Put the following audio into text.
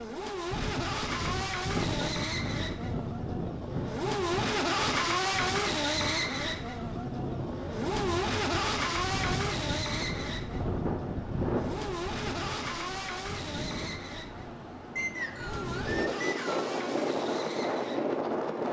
(no speech)